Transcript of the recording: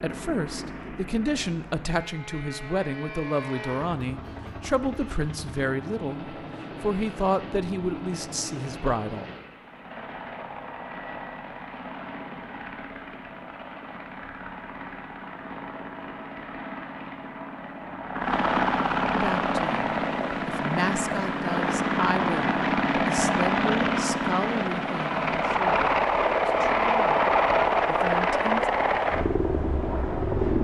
At first, the condition attaching to his wedding with the lovely Dorani troubled the prince very little, for he thought that he would at least see his bridal. Back to you. If Mascot does, I will. The slender, scholarly hand on the shoulder was true with an intense